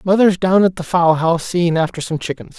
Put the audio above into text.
Mother's down at the fowl house seeing after some chickens.